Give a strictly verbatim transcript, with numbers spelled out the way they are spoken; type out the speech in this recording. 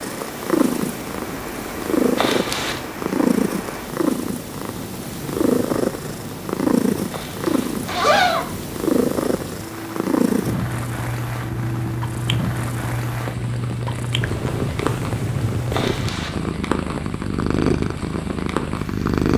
(no speech)